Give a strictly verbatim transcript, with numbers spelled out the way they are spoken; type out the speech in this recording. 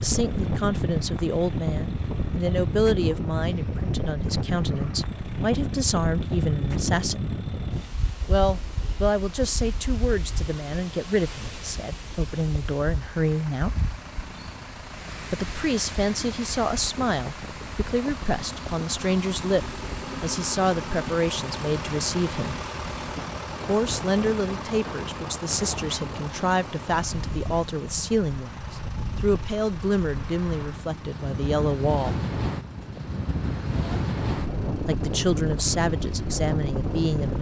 The saintly confidence of the old man, and the nobility of mind imprinted on his countenance, might have disarmed even an assassin. "Well, well, I will just say two words to the man and get rid of him," he said, opening the door and hurrying out. But the priest fancied he saw a smile, quickly repressed, upon the stranger's lip, as he saw the preparations made to receive him. Four slender little tapers, which the sisters had contrived to fasten to the altar with sealing wax, threw a pale glimmer dimly reflected by the yellow wall, like the children of savages examining a being of